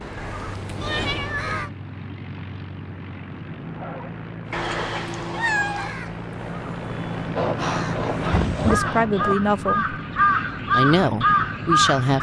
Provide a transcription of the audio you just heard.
Indescribably novel. I know. We shall have